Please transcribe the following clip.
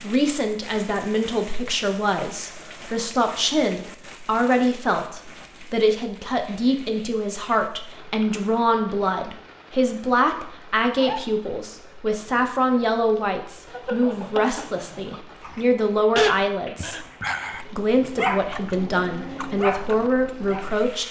Recent as that mental picture was, Rostop's chin already felt that it had cut deep into his heart and drawn blood. His black, agate pupils, with saffron yellow whites, moved restlessly near the lower eyelids, glanced at what had been done, and with horror, reproach,